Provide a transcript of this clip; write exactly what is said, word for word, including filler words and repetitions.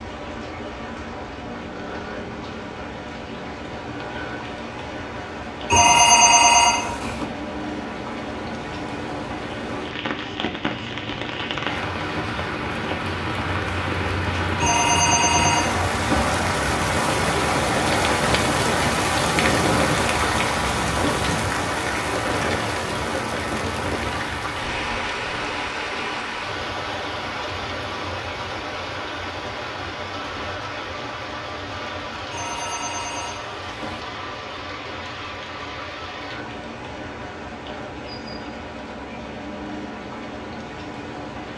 (no speech)